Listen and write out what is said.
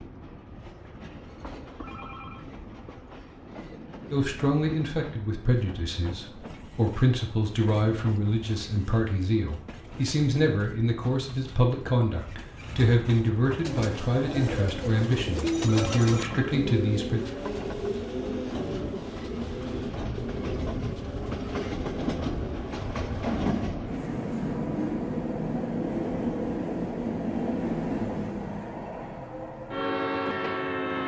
Though strongly infected with prejudices or principles derived from religious and party zeal, he seems never, in the course of his public conduct, to have been diverted by private interest or ambition from adhering strictly to these principles.